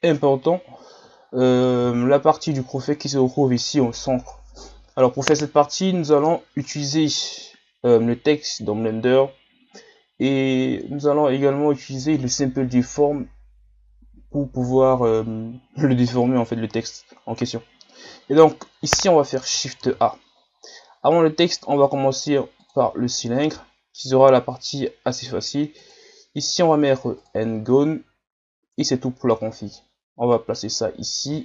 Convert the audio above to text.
important. La partie du profet qui se retrouve ici au centre. Alors pour faire cette partie, nous allons utiliser le texte dans Blender et nous allons également utiliser le Simple Deform pour pouvoir le déformer en fait, le texte en question. Et donc ici on va faire Shift A. Avant le texte, on va commencer par le cylindre qui sera la partie assez facile. Ici on va mettre N-Gone et c'est tout pour la config. On va placer ça ici